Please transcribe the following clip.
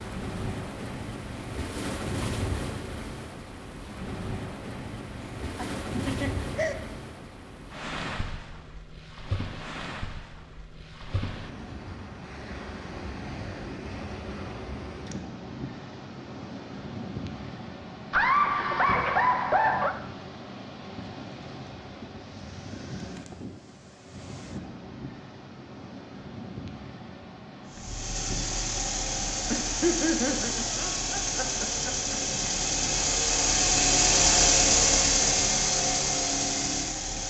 (no speech)